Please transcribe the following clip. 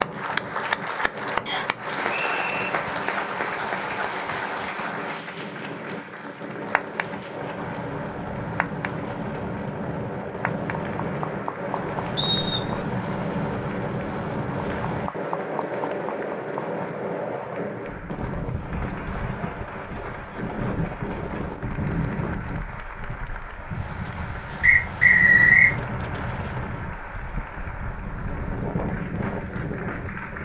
(no speech)